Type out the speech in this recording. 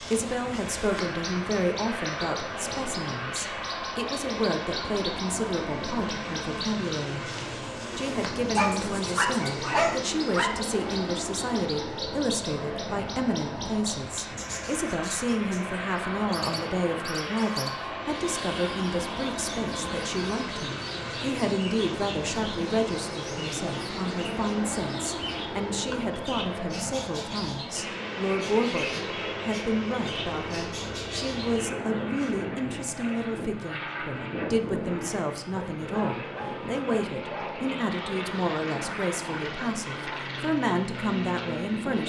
Isabel had spoken to him very often about specimens. It was a word that played a considerable part in her vocabulary. She had given him to understand that she wished to see English society illustrated by eminent places. Isabel, seeing him for half an hour on the day of her arrival, had discovered in this brief space that she liked him. He had indeed rather sharply registered himself on her fine sense, and she had thought of him several times. Lord Warburton had been right about her. She was a really interesting little figure. Women did with themselves nothing at all. They waited, in attitudes more or less gracefully passive, for a man to come that way and furnish